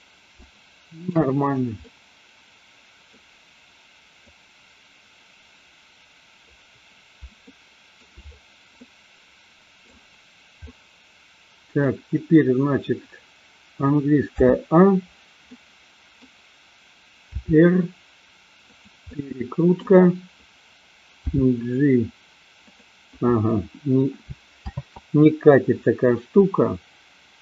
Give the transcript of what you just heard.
Нормально. Так, теперь, значит, английское А, Р, перекрутка, G. Ага, не катит такая штука.